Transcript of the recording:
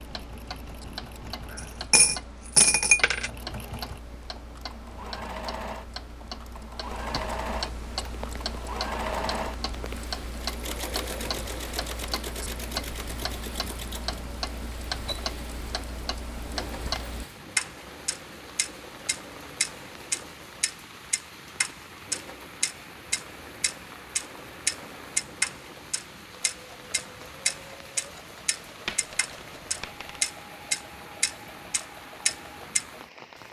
(no speech)